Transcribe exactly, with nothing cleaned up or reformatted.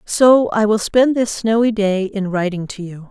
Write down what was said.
So I will spend this snowy day in writing to you.